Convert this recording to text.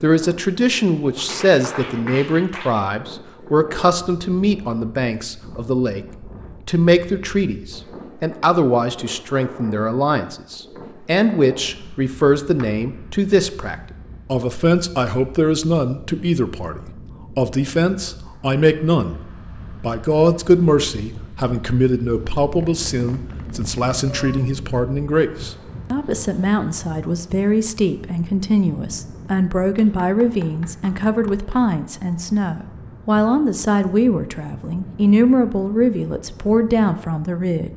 There is a tradition which says that the neighboring tribes were accustomed to meet on the banks of the lake to make their treaties, and otherwise to strengthen their alliances, and which refers the name to this practice. Of offense I hope there is none to either party. Of defense I make none, by God's good mercy, having committed no palpable sin since last entreating his pardon and grace. The opposite mountainside was very steep and continuous, unbroken by ravines and covered with pines and snow, while on the side we were traveling, innumerable rivulets poured down from the ridge.